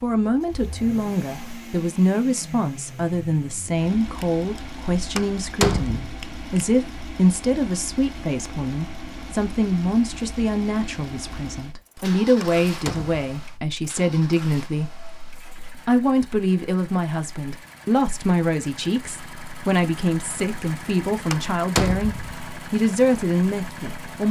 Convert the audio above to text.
For a moment or two longer, there was no response other than the same cold, questioning scrutiny, as if, instead of a sweet-faced woman, something monstrously unnatural was present. Anita waved it away as she said indignantly, "I won't believe ill of my husband. Lost my rosy cheeks when I became sick and feeble from childbearing. He deserted and left me.